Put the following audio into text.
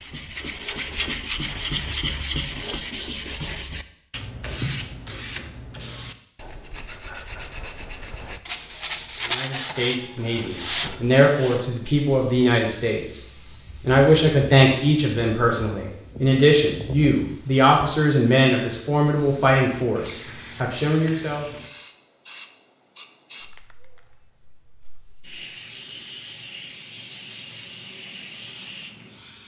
United States Navy, and therefore to the people of the United States. And I wish I could thank each of them personally. In addition, you, the officers and men of this formidable fighting force, have shown yourself.